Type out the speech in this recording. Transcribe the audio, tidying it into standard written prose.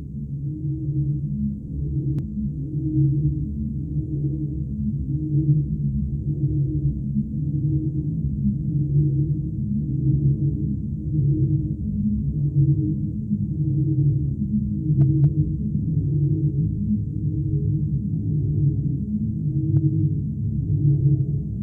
(no speech)